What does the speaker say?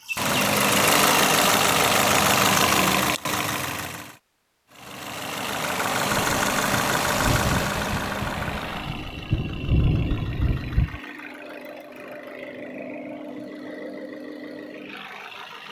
(no speech)